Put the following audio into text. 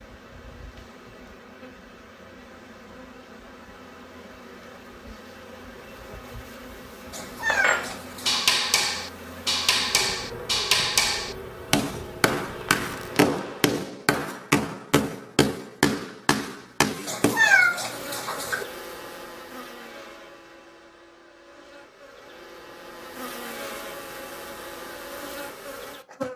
(no speech)